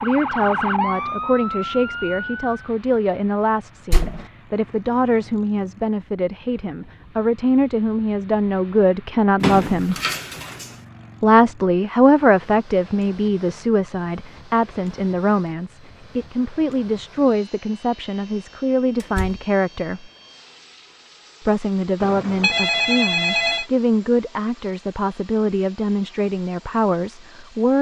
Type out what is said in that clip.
Lear tells him what, according to Shakespeare, he tells Cordelia in the last scene, that if the daughters whom he has benefited hate him, a retainer to whom he has done no good cannot love him. Lastly, however effective may be the suicide absent in the romance, it completely destroys the conception of his clearly defined character. Expressing the development of feeling, giving good actors the possibility of demonstrating their powers,